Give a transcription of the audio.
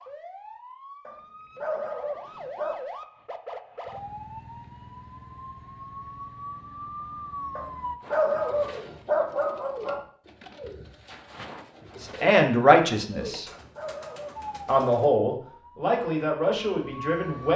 And righteousness. On the whole, likely that Russia would be driven